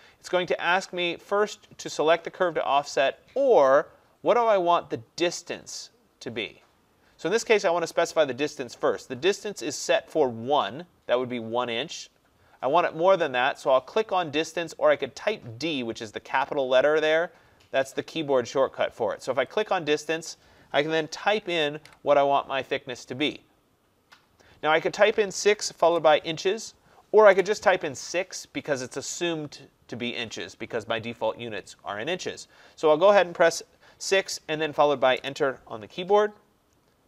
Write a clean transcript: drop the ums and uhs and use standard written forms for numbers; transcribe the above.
It's going to ask me first to select the curve to offset, or what do I want the distance to be? So in this case, I want to specify the distance first. The distance is set for 1. That would be 1 inch. I want it more than that, so I'll click on distance, or I could type D, which is the capital letter there. That's the keyboard shortcut for it. So if I click on distance, I can then type in what I want my thickness to be. Now I could type in 6 followed by inches, or I could just type in 6 because it's assumed to be inches, because my default units are in inches. So I'll go ahead and press 6 and then followed by enter on the keyboard.